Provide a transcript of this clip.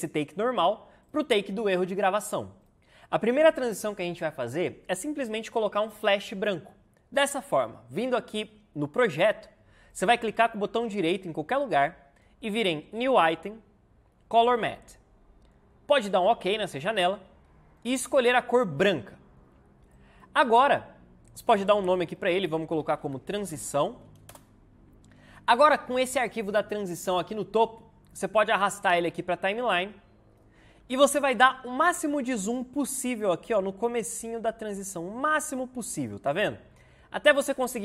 take normal para o take do erro de gravação. A primeira transição que a gente vai fazer é simplesmente colocar um flash branco. Dessa forma, vindo aqui no projeto, você vai clicar com o botão direito em qualquer lugar e vir em New Item, Color Matte. Pode dar um OK nessa janela e escolher a cor branca. Agora, você pode dar um nome aqui para ele, vamos colocar como transição. Agora, com esse arquivo da transição aqui no topo, você pode arrastar ele aqui para a timeline e você vai dar o máximo de zoom possível aqui, ó, no comecinho da transição, o máximo possível, tá vendo? Até você conseguir